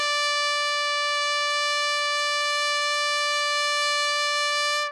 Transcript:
(no speech)